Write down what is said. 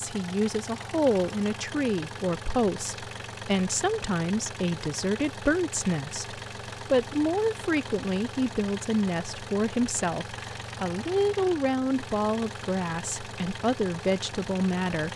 he uses a hole in a tree or post, and sometimes a deserted bird's nest. But more frequently he builds a nest for himself, a little round ball of grass and other vegetable matter